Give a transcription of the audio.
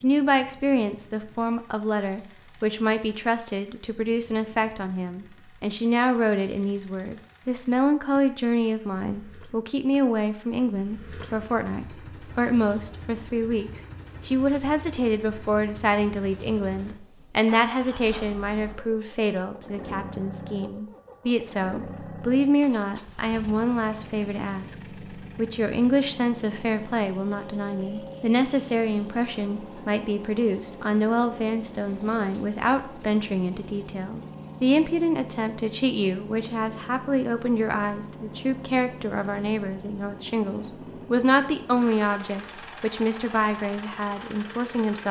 He knew by experience the form of letter which might be trusted to produce an effect on him, and she now wrote it in these words: "This melancholy journey of mine will keep me away from England for a fortnight, or at most for 3 weeks." She would have hesitated before deciding to leave England, and that hesitation might have proved fatal to the captain's scheme. Be it so. Believe me or not, I have one last favor to ask, which your English sense of fair play will not deny me. The necessary impression might be produced on Noel Vanstone's mind without venturing into details. The impudent attempt to cheat you, which has happily opened your eyes to the true character of our neighbors at North Shingles, was not the only object which Mr. Bygrave had in forcing himself